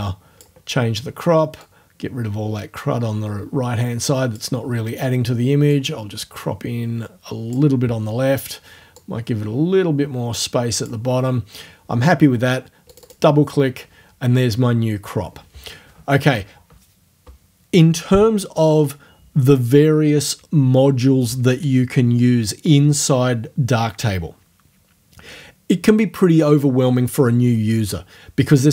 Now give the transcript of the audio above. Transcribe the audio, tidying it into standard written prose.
change the crop, get rid of all that crud on the right hand side that's not really adding to the image. I'll just crop in a little bit on the left, might give it a little bit more space at the bottom. I'm happy with that. Double click and there's my new crop. Okay, in terms of the various modules that you can use inside Darktable, it can be pretty overwhelming for a new user because there's